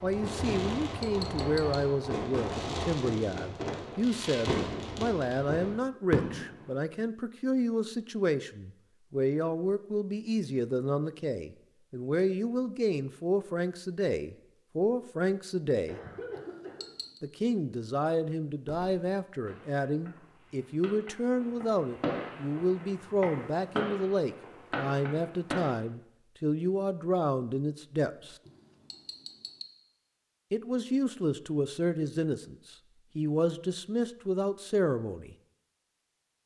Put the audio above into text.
Why, you see, when you came to where I was at work at the timber yard, you said, "My lad, I am not rich, but I can procure you a situation where your work will be easier than on the quay, and where you will gain 4 francs a day. 4 francs a day." The king desired him to dive after it, adding, "If you return without it, you will be thrown back into the lake, time after time, till you are drowned in its depths." It was useless to assert his innocence. He was dismissed without ceremony.